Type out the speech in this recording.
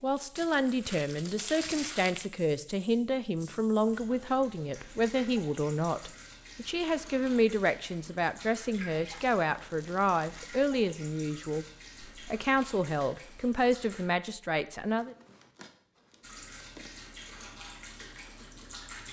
While still undetermined, a circumstance occurs to hinder him from longer withholding it, whether he would or not; and she has given me directions about dressing her to go out for a drive, earlier than usual. A council held, composed of the magistrates and other